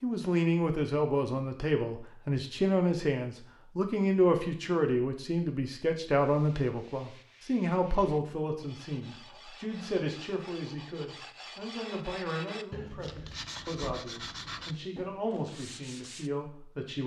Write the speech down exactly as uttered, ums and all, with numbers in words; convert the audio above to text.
He was leaning with his elbows on the table and his chin on his hands, looking into a futurity which seemed to be sketched out on the tablecloth. Seeing how puzzled Phillotson seemed, Jude said as cheerfully as he could, "I'm going to buy her another little present." It was obvious, and she could almost be seen to feel that she